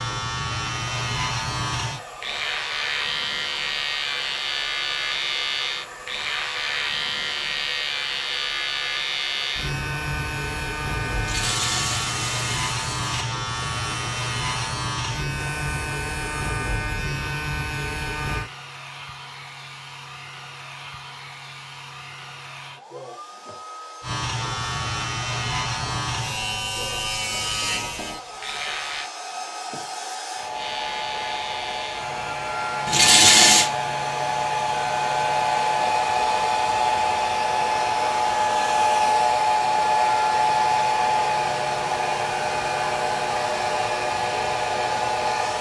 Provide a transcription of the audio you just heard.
(no speech)